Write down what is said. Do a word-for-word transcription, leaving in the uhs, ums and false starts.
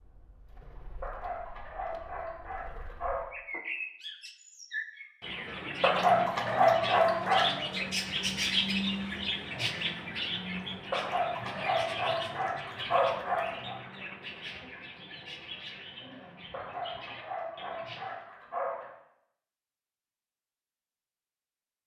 (no speech)